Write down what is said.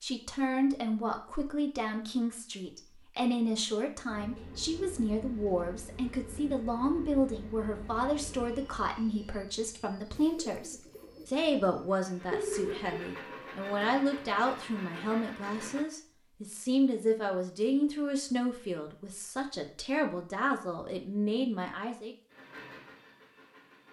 She turned and walked quickly down King Street, and in a short time she was near the wharves and could see the long building where her father stored the cotton he purchased from the planters. Say, but wasn't that suit heavy? And when I looked out through my helmet glasses, it seemed as if I was digging through a snowfield with such a terrible dazzle it made my eyes ache.